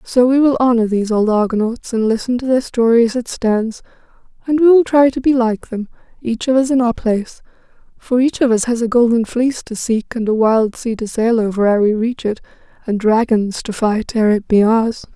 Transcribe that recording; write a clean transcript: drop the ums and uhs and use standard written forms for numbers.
So we will honor these old Argonauts and listen to their story as it stands, and we will try to be like them, each of us in our place, for each of us has a golden fleece to seek and a wild sea to sail over ere we reach it, and dragons to fight ere it be ours.